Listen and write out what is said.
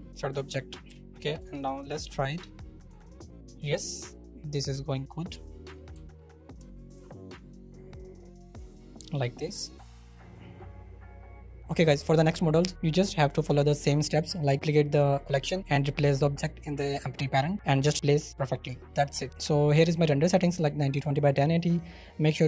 for the object. Okay, and now let's try it. Yes, this is going good, like this. Okay guys, for the next models, you just have to follow the same steps, like duplicate the collection and replace the object in the empty parent and just place perfectly. That's it. So here is my render settings, like 9020 by 1080. Make sure